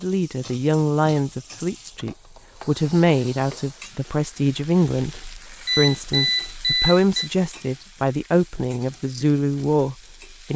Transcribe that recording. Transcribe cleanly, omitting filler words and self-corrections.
leader the young lions of Fleet Street would have made out of The Prestige of England, for instance, a poem suggested by the opening of the Zulu War in